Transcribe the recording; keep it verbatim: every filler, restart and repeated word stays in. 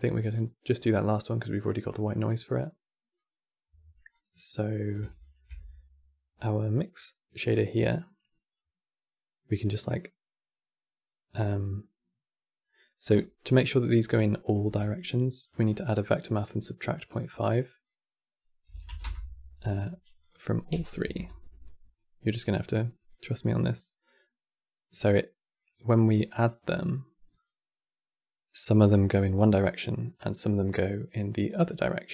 I think we can just do that last one because we've already got the white noise for it. So our mix shader here, we can just like, um, so to make sure that these go in all directions, we need to add a vector math and subtract zero point five uh, from all three. You're just going to have to trust me on this. So it, when we add them, some of them go in one direction and some of them go in the other direction.